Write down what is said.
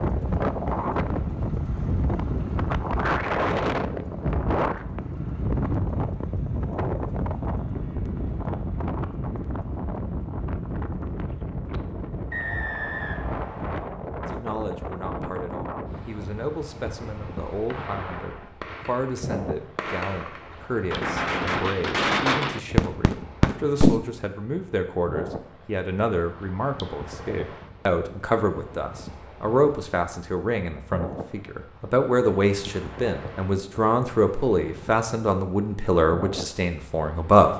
His knowledge were not part at all. He was a noble specimen of the old Highlander, far descended, gallant, courteous, and brave, even to chivalry. After the soldiers had removed their quarters, he had another remarkable escape. Out and covered with dust. A rope was fastened to a ring in the front of the figure, about where the waist should have been, and was drawn through a pulley fastened on the wooden pillar which sustained the flooring above.